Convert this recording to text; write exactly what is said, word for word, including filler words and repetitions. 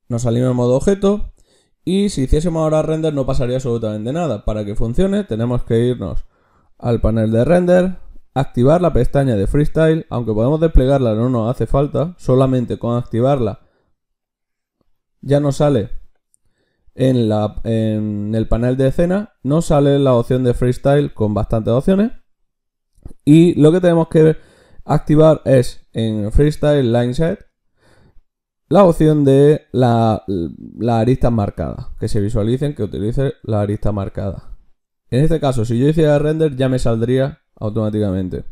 Nos salimos en modo objeto y si hiciésemos ahora render no pasaría absolutamente nada. Para que funcione tenemos que irnos al panel de render, activar la pestaña de Freestyle, aunque podemos desplegarla no nos hace falta, solamente con activarla ya nos sale en, la, en el panel de escena, nos sale la opción de Freestyle con bastantes opciones y lo que tenemos que activar es en Freestyle Line Set la opción de la, la arista marcada, que se visualicen que utilice la arista marcada. En este caso, si yo hiciera render ya me saldría automáticamente.